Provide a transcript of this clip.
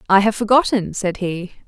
"I have forgotten," said he.